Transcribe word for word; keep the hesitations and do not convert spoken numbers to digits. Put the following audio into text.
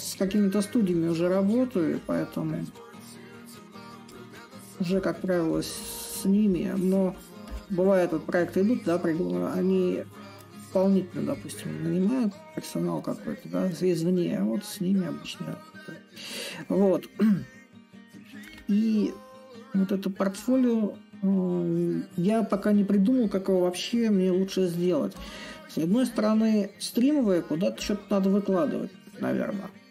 С какими-то студиями уже работаю, поэтому уже, как правило, с ними. Но бывает, вот проекты идут, да, они дополнительно, допустим, нанимают персонал какой-то, да, извне, а вот с ними обычно. Вот. И вот это портфолио я пока не придумал, как его вообще мне лучше сделать. С одной стороны, стримовые, куда-то что-то надо выкладывать, наверное.